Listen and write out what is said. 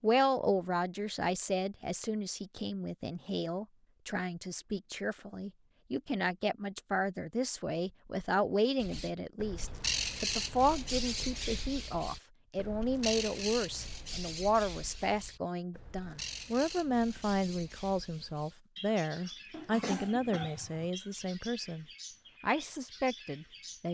"Well, Old Rogers," I said, as soon as he came within hail, trying to speak cheerfully, "you cannot get much farther this way without waiting a bit at least." But the fog didn't keep the heat off. It only made it worse, and the water was fast going down. Wherever man finds when he calls himself, there, I think another may say, is the same person. I suspected that